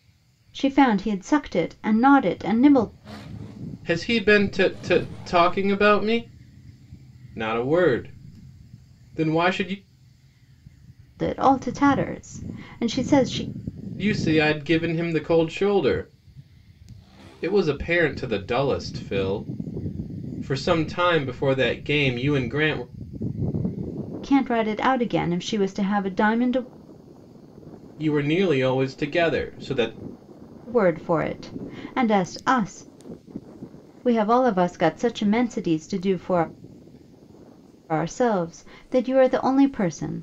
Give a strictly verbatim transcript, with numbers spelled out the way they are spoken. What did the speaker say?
She found he had sucked it, and gnawed it, and nibbled... Has he been t-t-talking about me? Not a word. Then why should you... it all to tatters, and she says she... You see, I'd given him the cold shoulder. It was apparent to the dullest, Phil. For some time before that game, you and Grant were... Can't write it out again if she was to have a diamond... A... You were nearly always together, so that... Word for it. And as to us, we have all of us got such immensities to do for ourselves, that you are the only person...